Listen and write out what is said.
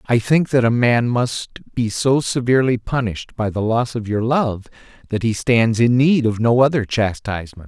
I think that a man must be so severely punished by the loss of your love that he stands in need of no other chastisement.